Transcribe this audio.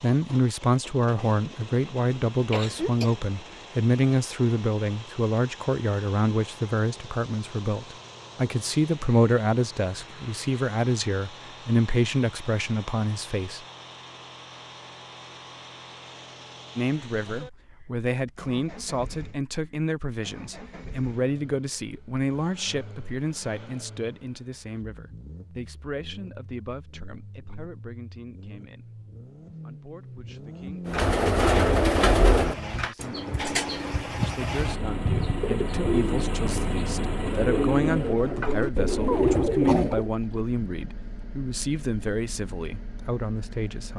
Then, in response to our horn, a great wide double door swung open, admitting us through the building to a large courtyard around which the various departments were built. I could see the promoter at his desk, receiver at his ear, an impatient expression upon his face. Named River, where they had cleaned, salted, and took in their provisions, and were ready to go to sea, when a large ship appeared in sight and stood into the same river. The expiration of the above term, a pirate brigantine came in, on board which the king which they durst not do, and of two evils chose the least, that of going on board the pirate vessel, which was commanded by one William Reed, who received them very civilly, out on the stage side.